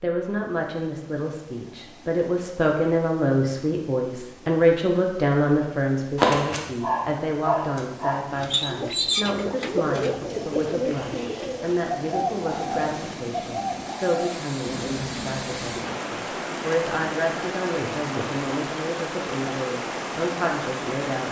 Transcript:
There was not much in this little speech, but it was spoken in a low, sweet voice, and Rachel looked down on the ferns before her feet as they walked on side by side, not with a smile, but with a blush, and that beautiful look of gratification so becoming and indescribable. For his eye rested on Rachel with a momentary look of inquiry, unconscious, no doubt,